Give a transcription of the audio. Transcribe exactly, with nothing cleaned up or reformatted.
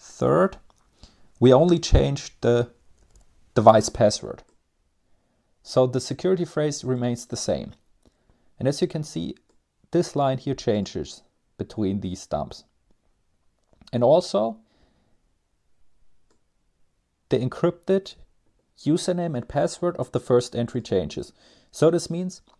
Third, we only changed the device password. So the security phrase remains the same. And as you can see, this line here changes between these stubs. And also, the encrypted username and password of the first entry changes. So this means